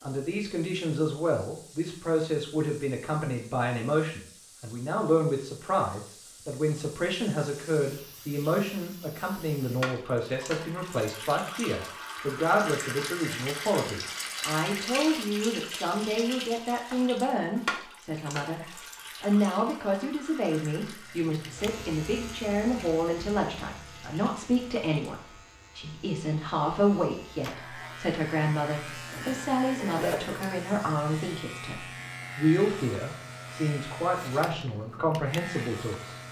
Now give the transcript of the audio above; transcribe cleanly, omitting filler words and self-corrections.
Under these conditions as well, this process would have been accompanied by an emotion, and we now learn with surprise that when suppression has occurred, the emotion accompanying the normal process has been replaced by fear, regardless of its original quality. I told you that someday you'll get that thing to burn, said her mother. And now, because you disobeyed me, you must sit in the big chair in the hall until lunchtime, and not speak to anyone. She isn't half awake yet, said her grandmother, as Sally's mother took her in her arms and kissed her. Real fear seems quite rational and comprehensible to us.